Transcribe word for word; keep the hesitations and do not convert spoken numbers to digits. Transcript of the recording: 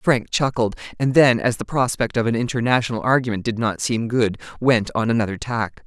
Frank chuckled, and then, as the prospect of an international argument did not seem good, went on another tack.